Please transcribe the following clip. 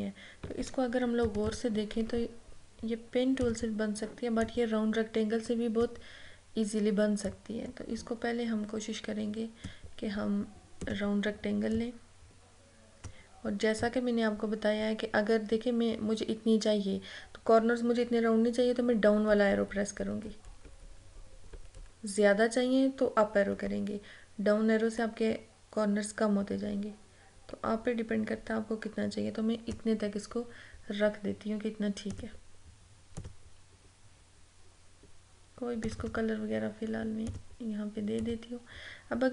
है। तो इसको अगर हम लोग गौर से देखें तो ये पेन टूल से भी बन सकती है, बट ये राउंड रेक्टेंगल से भी बहुत इजीली बन सकती है। तो इसको पहले हम कोशिश करेंगे कि हम राउंड रेक्टेंगल लें, और जैसा कि मैंने आपको बताया है कि अगर देखें मुझे इतनी चाहिए तो कॉर्नर्स मुझे इतने राउंड नहीं चाहिए तो मैं डाउन वाला एरो प्रेस करूँगी, ज़्यादा चाहिए तो अप एरो करेंगे, डाउन एरो से आपके कॉर्नर्स कम होते जाएंगे। तो आप पे डिपेंड करता है आपको कितना चाहिए। तो मैं इतने तक इसको रख देती हूँ कि इतना ठीक है। कोई भी इसको कलर वगैरह फ़िलहाल मैं यहाँ पे दे देती हूँ। अब